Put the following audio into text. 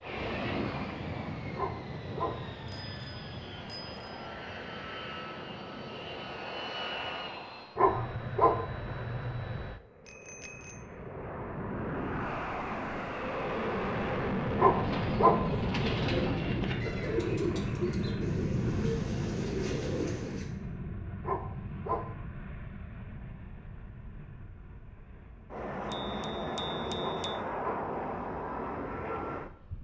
(no speech)